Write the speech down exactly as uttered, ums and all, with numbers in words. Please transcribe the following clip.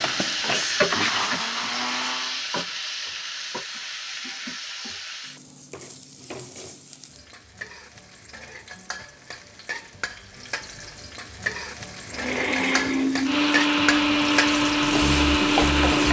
(no speech)